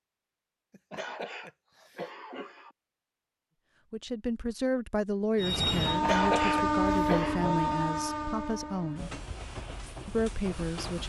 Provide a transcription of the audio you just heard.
which had been preserved by the lawyer's care and which was regarded in the family as Papa's own. Bro papers, which